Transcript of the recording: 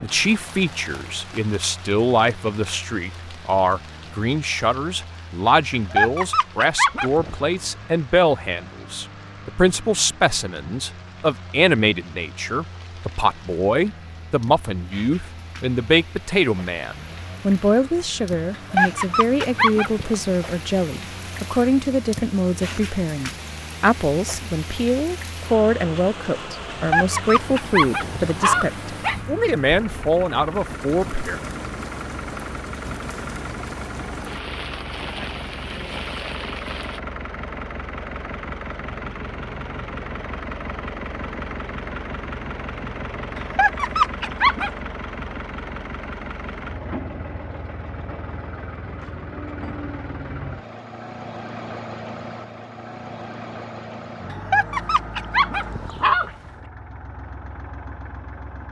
The chief features in the still life of the street are green shutters, lodging bills, brass door plates, and bell handles. The principal specimens of animated nature, the pot boy, the muffin youth, and the baked potato man. When boiled with sugar, it makes a very agreeable preserve or jelly, according to the different modes of preparing it. Apples, when peeled, cored, and well cooked, are a most grateful food for the dyspeptic. Only a man fallen out of a four-pair.